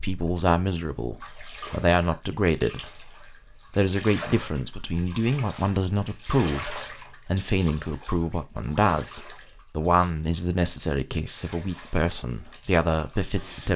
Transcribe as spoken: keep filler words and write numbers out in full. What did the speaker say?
Peoples are miserable, but they are not degraded. There is a great difference between doing what one does not approve, and feigning to approve what one does. The one is the necessary case of a weak person, the other befits the